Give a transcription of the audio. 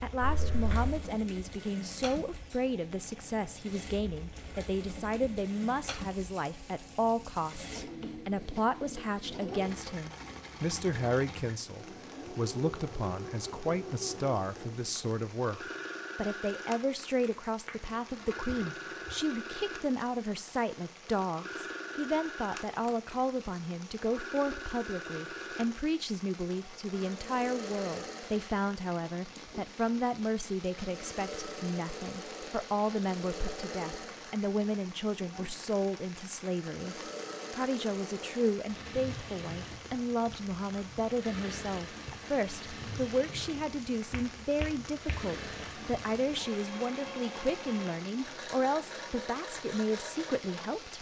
At last, Muhammad's enemies became so afraid of the success he was gaining that they decided they must have his life at all costs, and a plot was hatched against him. Mr. Harry Kinsell was looked upon as quite a star for this sort of work. But if they ever strayed across the path of the queen, she would kick them out of her sight like dogs. He then thought that Allah called upon him to go forth publicly and preach his new belief to the entire world. They found, however, that from that mercy they could expect nothing, for all the men were put to death, and the women and children were sold into slavery. Khadijah was a true and faithful wife, and loved Muhammad better than herself. At first, the work she had to do seemed very difficult, but either she was wonderfully quick in learning, or else the basket may have secretly helped